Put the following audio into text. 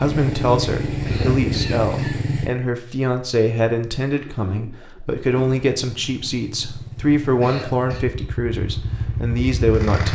Her husband tells her, Elise L., and her fiancé had intended coming, but could only get some cheap seats, 3 for 1 floor and 50 cruisers, and these they would not take.